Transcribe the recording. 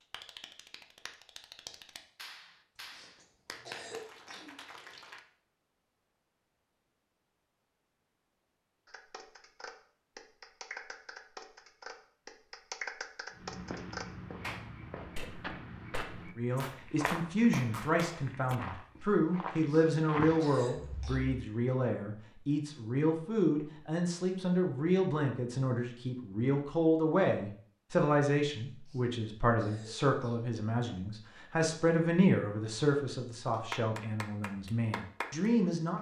Real is confusion thrice confounded. True, he lives in a real world, breathes real air, eats real food, and then sleeps under real blankets in order to keep real cold away. Civilization, which is part of the circle of his imaginings, has spread a veneer over the surface of the soft-shelled animal known as man. Dream is not